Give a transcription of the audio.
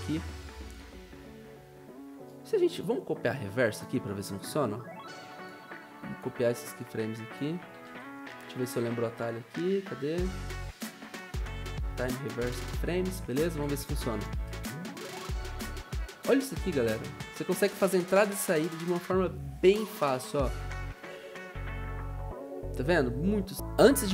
aqui. Vamos copiar reverso aqui pra ver se funciona. Vamos copiar esses keyframes aqui. Deixa eu ver se eu lembro o atalho aqui. Cadê? Time reverse keyframes. Beleza? Vamos ver se funciona. Olha isso aqui, galera. Você consegue fazer entrada e saída de uma forma bem fácil, ó. Tá vendo? Antes de